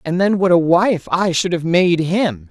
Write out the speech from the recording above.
And then what a wife I should have made him!